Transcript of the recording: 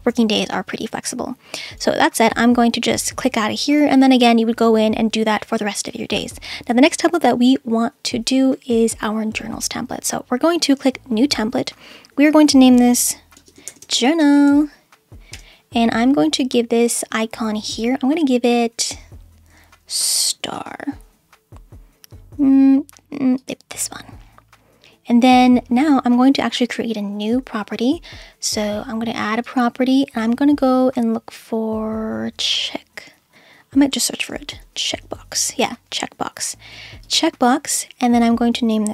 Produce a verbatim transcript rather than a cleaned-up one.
working days are pretty flexible. So that said, I'm going to just click out of here, and then again, you would go in and do that for the rest of your days. Now, the next template that we want to do is our journals template. So we're going to click new template. We're going to name this journal, and I'm going to give this icon here, I'm going to give it star. Mm, this one. And then now I'm going to actually create a new property. So I'm going to add a property, and I'm going to go and look for check. I might just search for it. Checkbox. Yeah, checkbox. Checkbox. And then I'm going to name